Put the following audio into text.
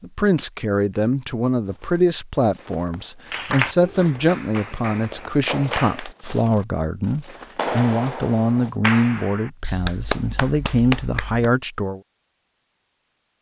The prince carried them to one of the prettiest platforms and set them gently upon its cushioned top, flower garden, and walked along the green-bordered paths until they came to the high arched doorway.